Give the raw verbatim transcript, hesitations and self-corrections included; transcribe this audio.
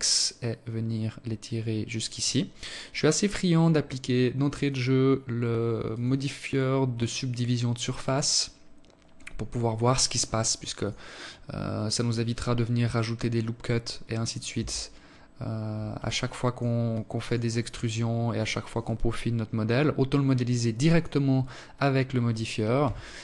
X et venir les tirer jusqu'ici. Je suis assez friand d'appliquer d'entrée de jeu le modifieur de subdivision de surface pour pouvoir voir ce qui se passe, puisque euh, ça nous évitera de venir rajouter des loop cuts et ainsi de suite euh, à chaque fois qu'on qu'on fait des extrusions et à chaque fois qu'on peaufine notre modèle. Autant le modéliser directement avec le modifieur.